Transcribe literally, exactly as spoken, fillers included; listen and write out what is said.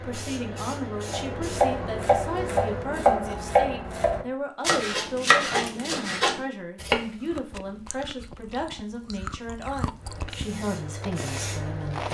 Proceeding onward, she perceived that besides the apartments of state, there were others filled with unlimited treasures and beautiful and precious productions of nature and art. She held his fingers for a minute.